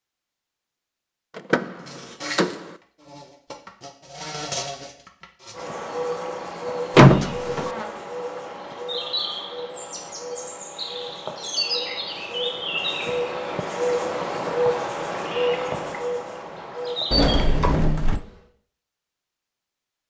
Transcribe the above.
(no speech)